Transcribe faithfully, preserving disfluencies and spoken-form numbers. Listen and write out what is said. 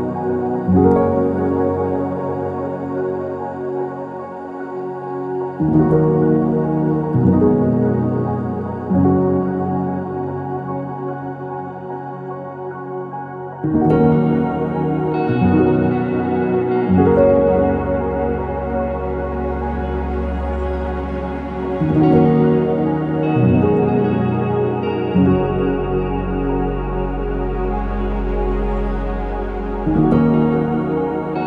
(no speech)